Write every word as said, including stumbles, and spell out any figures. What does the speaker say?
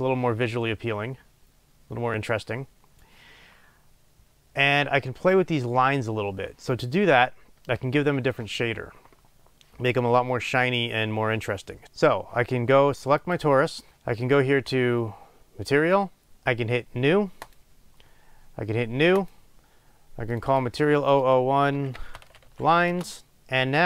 a little more visually appealing, a little more interesting. And I can play with these lines a little bit. So to do that, I can give them a different shader, make them a lot more shiny and more interesting. So I can go select my torus. I can go here to material. I can hit new. I can hit new. I can call material zero zero one lines. And now